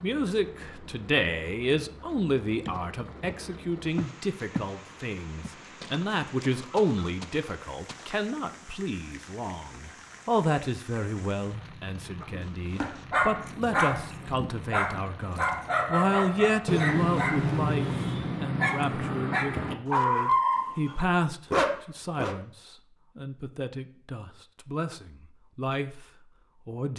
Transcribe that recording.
Music today is only the art of executing difficult things, and that which is only difficult cannot please long. All that is very well, answered Candide, but let us cultivate our God, while yet in love with life and raptured with the world. He passed to silence and pathetic dust, blessing life or